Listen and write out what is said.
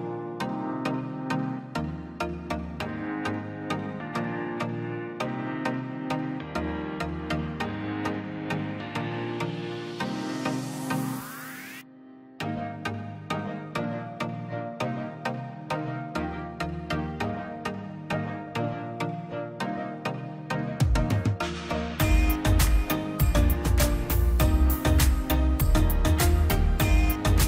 (no speech)